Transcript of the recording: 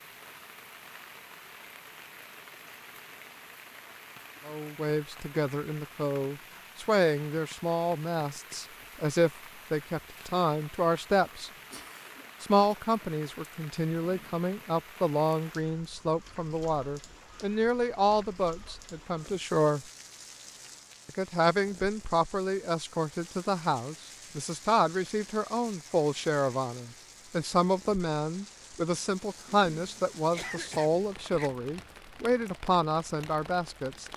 Low waves together in the cove, swaying their small masts as if they kept time to our steps. Small companies were continually coming up the long green slope from the water, and nearly all the boats had come to shore. Having been properly escorted to the house, Mrs. Todd received her own full share of honor, and some of the men, with a simple kindness that was the soul of chivalry, waited upon us and our baskets